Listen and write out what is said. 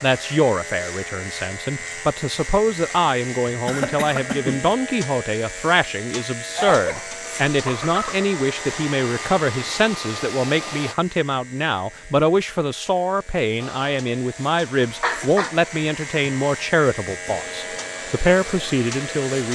That's your affair, returned Samson, but to suppose that I am going home until I have given Don Quixote a thrashing is absurd, and it is not any wish that he may recover his senses that will make me hunt him out now, but a wish for the sore pain I am in with my ribs won't let me entertain more charitable thoughts. The pair proceeded until they reached